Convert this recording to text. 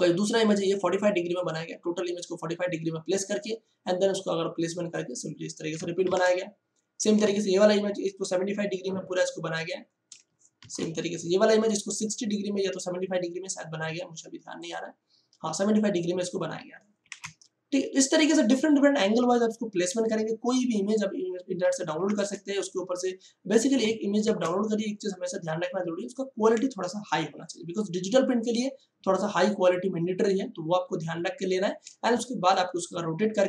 कोई दूसरा इमेज है ये 45 डिग्री में बनाया गया, टोटल इमेज को 45 डिग्री में प्लेस करके एंड देन उसको अगर प्लेसमेंट करके सिंपली इस तरीके से रिपीट बनाया गया। सेम तरीके से ये वाला इमेज इसको 75 डिग्री में पूरा इसको बनाया गया। सेम तरीके से ये वाला इमेज इसको 60 डिग्री में या तो 75 डिग्री में शायद बनाया गया, मुझे अभी ध्यान नहीं आ रहा है, हाँ 75 डिग्री में इसको बनाया गया। ठीक, इस तरीके से डिफरेंट एंगल वाइज आप इसको प्लेसमेंट करेंगे। कोई भी इमेज आप इंटरनेट से डाउनलोड कर सकते हैं, उसके ऊपर से बेसिकली एक इमेज जब डाउनलोड करिए एक चीज हमेशा ध्यान रखना जरूरी है, उसका क्वालिटी थोड़ा सा हाई होना चाहिए, बिकॉज डिजिटल प्रिंट के लिए थोड़ा सा हाई क्वालिटी मैंडेटरी है, तो वो आपको ध्यान रख के लेना है। एंड उसके बाद आपको उसका रोटेट करके